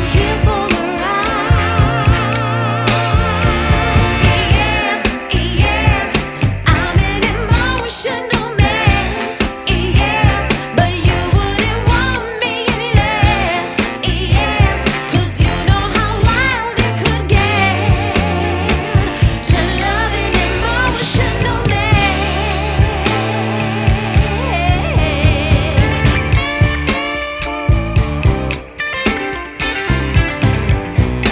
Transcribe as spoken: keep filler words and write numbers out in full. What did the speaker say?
(no speech)